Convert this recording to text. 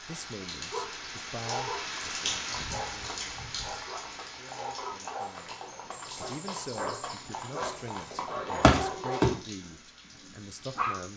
This moment, goodbye, is impossible to string on a thread. But even so, he could not string it, for it was greatly grieved, and the stockman